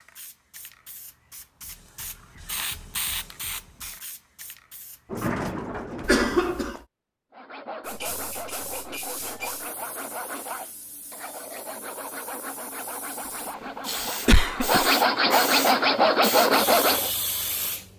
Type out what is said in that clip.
(no speech)